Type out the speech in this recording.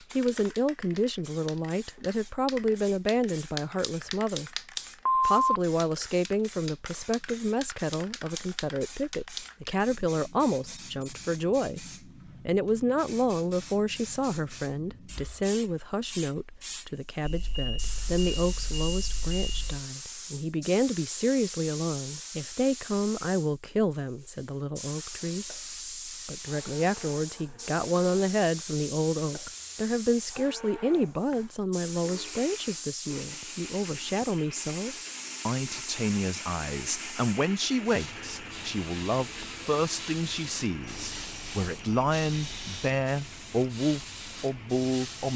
He was an ill-conditioned little mite that had probably been abandoned by a heartless mother, possibly while escaping from the prospective mess kettle of a Confederate picket. The Caterpillar almost jumped for joy, and it was not long before she saw her friend descend with hushed note to the cabbage bed. Then the Oak's lowest branch died, and he began to be seriously alarmed. "If they come, I will kill them," said the little Oak Tree. But directly afterwards he got one on the head from the old Oak. "There have been scarcely any buds on my lowest branches this year. You overshadow me so." Eye Titania's eyes, and when she wakes, she will love the first thing she sees, were it lion, bear, or wolf, or bull, or